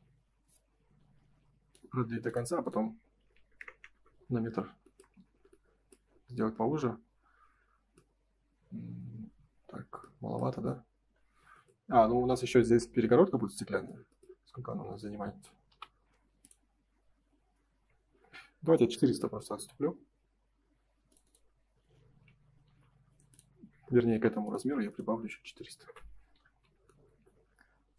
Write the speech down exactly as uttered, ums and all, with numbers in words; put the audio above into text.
продлить до конца, а потом на метр сделать поуже. Так, маловато, да? А, ну у нас еще здесь перегородка будет стеклянная. Сколько она у нас занимает? Давайте я четыреста просто отступлю. Вернее, к этому размеру я прибавлю еще четыреста.